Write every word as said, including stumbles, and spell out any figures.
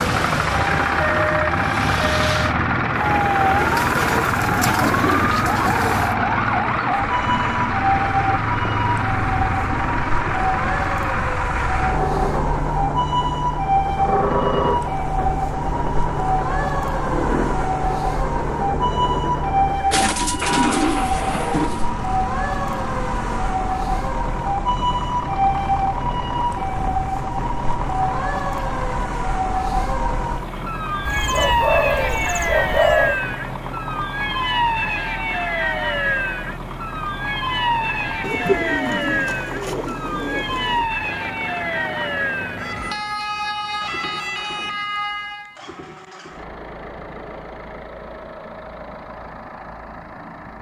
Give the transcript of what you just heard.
(no speech)